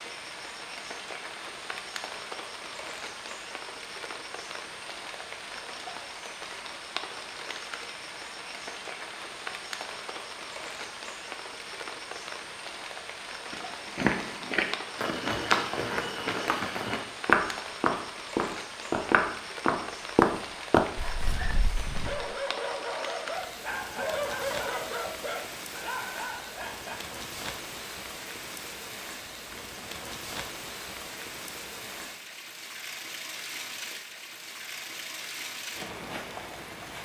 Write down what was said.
(no speech)